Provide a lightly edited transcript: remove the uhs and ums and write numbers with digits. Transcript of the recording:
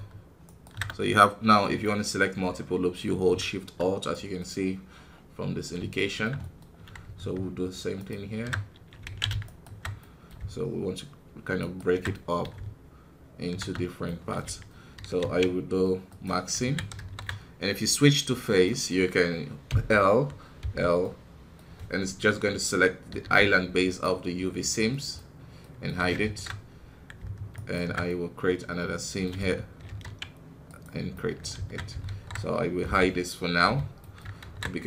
So you have now, if you want to select multiple loops, you hold Shift Alt, as you can see from this indication. So we'll do the same thing here. So we want to kind of break it up into different parts. So I will do maxing, and if you switch to phase, you can L, and it's just going to select the island base of the UV seams and hide it. And I will create another seam here and create it. So I will hide this for now.